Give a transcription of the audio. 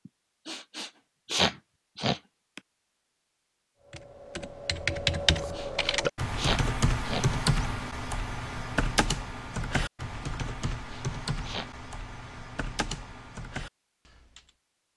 (no speech)